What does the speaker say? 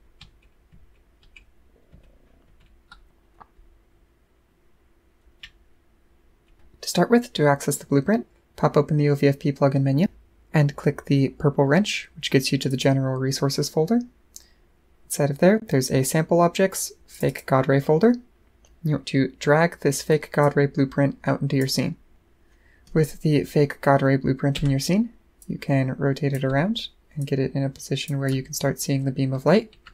To start with, to access the blueprint, pop open the OVFP plugin menu and click the purple wrench, which gets you to the General Resources folder. Inside of there, there's a Sample Objects Fake God Ray folder. You want to drag this Fake God Ray blueprint out into your scene. With the Fake God Ray blueprint in your scene, you can rotate it around and get it in a position where you can start seeing the beam of light.